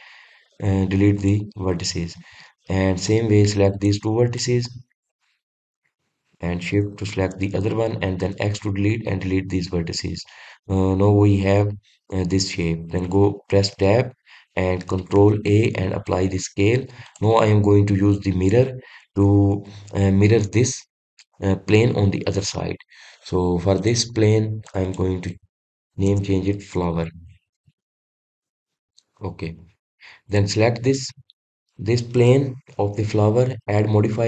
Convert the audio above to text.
delete the vertices. And same way, select these two vertices and shift to select the other one, and then X to delete and delete these vertices. Now we have this shape. Then go press tab and Control A and apply the scale. Now I am going to use the mirror to mirror this plane on the other side. So for this plane, I'm going to change it flower. Okay. Then select this plane of the flower, add modifier.